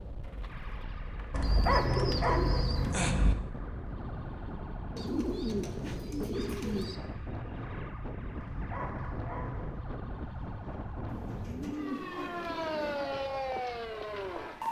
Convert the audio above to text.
(no speech)